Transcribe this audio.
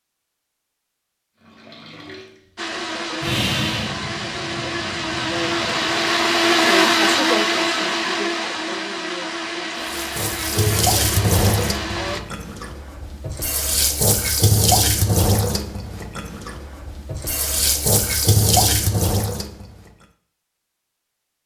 (no speech)